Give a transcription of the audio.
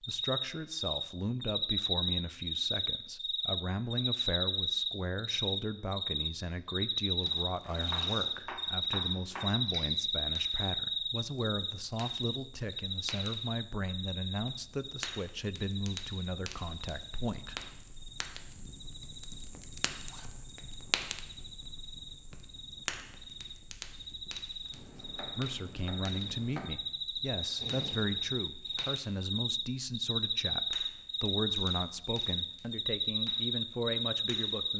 The structure itself loomed up before me in a few seconds, a rambling affair with square-shouldered balconies and a great deal of wrought iron work, after the most flamboyant Spanish pattern. I was aware of the soft little tick in the center of my brain that announced that the switch had been moved to another contact point. Mercer came running to meet me. "Yes, that's very true. Carson is a most decent sort of chap." The words were not spoken. Undertaking even for a much bigger book than